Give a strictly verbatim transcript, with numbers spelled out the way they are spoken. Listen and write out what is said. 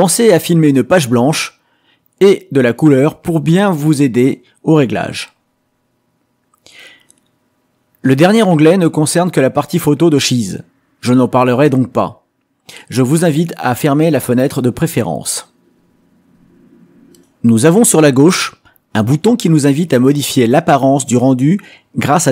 Pensez à filmer une page blanche et de la couleur pour bien vous aider au réglage. Le dernier onglet ne concerne que la partie photo de Shiz. Je n'en parlerai donc pas. Je vous invite à fermer la fenêtre de préférence. Nous avons sur la gauche un bouton qui nous invite à modifier l'apparence du rendu grâce à